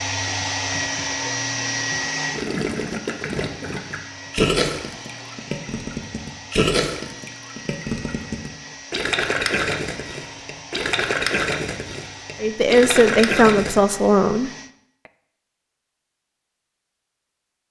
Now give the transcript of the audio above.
The instant they found themselves alone.